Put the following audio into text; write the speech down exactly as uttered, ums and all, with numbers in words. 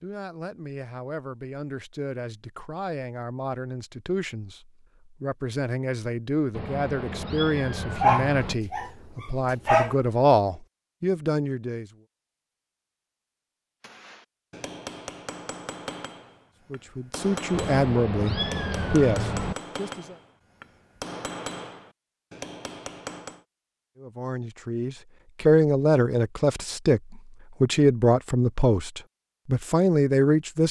Do not let me, however, be understood as decrying our modern institutions, representing as they do the gathered experience of humanity applied for the good of all. You have done your day's work, which would suit you admirably. Yes, just as I of orange trees, carrying a letter in a cleft stick, which he had brought from the post. But finally they reached this